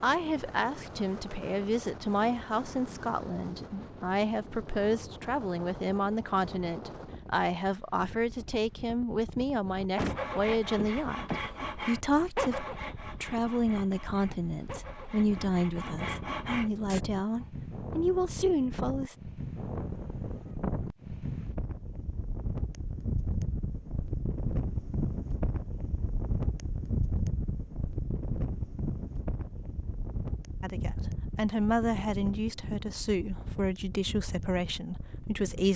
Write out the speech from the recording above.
I have asked him to pay a visit to my house in Scotland. I have proposed travelling with him on the Continent. I have offered to take him with me on my next voyage in the yacht." "You talked of travelling on the Continent when you dined with us. Only lie down, and you will soon fall asleep." And her mother had induced her to sue for a judicial separation, which was easily